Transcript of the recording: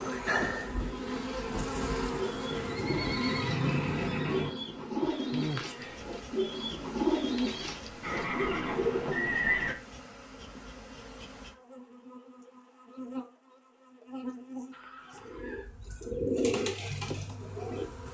(no speech)